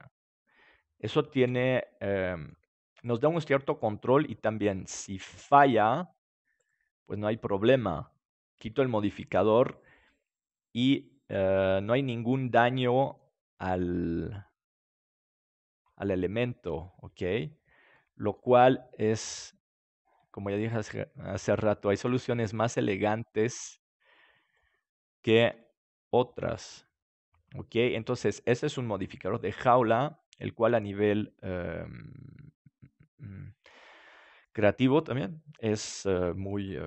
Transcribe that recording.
Eso nos da un cierto control y también si falla, pues no hay problema. Quito el modificador y no hay ningún daño al elemento, ¿ok? Lo cual es, como ya dije hace rato, hay soluciones más elegantes que otras, ¿ok? Entonces, ese es un modificador de jaula, el cual a nivel creativo también es muy